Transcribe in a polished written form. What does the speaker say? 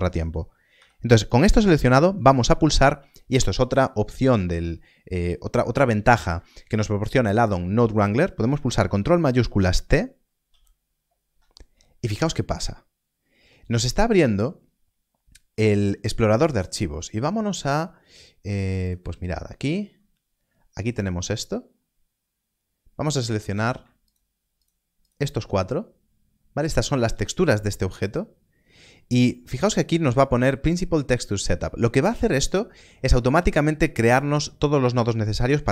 tiempo. Entonces, con esto seleccionado, vamos a pulsar, y esto es otra opción otra ventaja que nos proporciona el add-on Node Wrangler. Podemos pulsar control mayúsculas T, y fijaos qué pasa. Nos está abriendo el explorador de archivos, y vámonos a, pues mirad, aquí tenemos esto. Vamos a seleccionar estos 4, ¿vale? Estas son las texturas de este objeto. Y fijaos que aquí nos va a poner Principal Texture Setup. Lo que va a hacer esto es automáticamente crearnos todos los nodos necesarios para